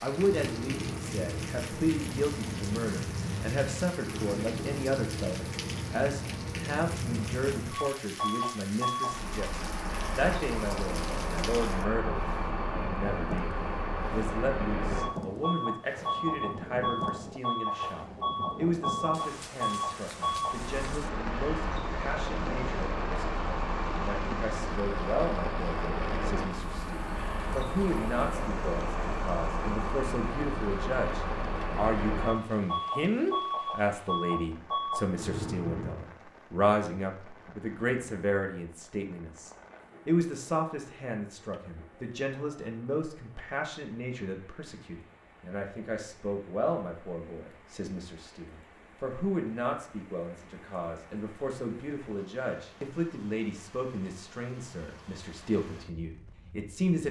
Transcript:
I would at least say have pleaded guilty to the murder and have suffered for it like any other felon, as have to endure the torture to which my mistress subjected. That day, my lord murder, never named, was let loose, a woman was executed in Tyburn for stealing in a shop. It was the softest hand that struck me, the gentlest and most compassionate nature of the person. And I think I spoke well, my lord, says Mr. Stewart. But who would not speak well as the cause, and before so beautiful a judge? Are you come from him? Asked the lady. So Mr. Steele went on, rising up with a great severity and stateliness. It was the softest hand that struck him, the gentlest and most compassionate nature that persecuted. And I think I spoke well, my poor boy, says Mr. Steele. For who would not speak well in such a cause, and before so beautiful a judge? The afflicted lady spoke in this strain, sir, Mr. Steele continued. It seemed as if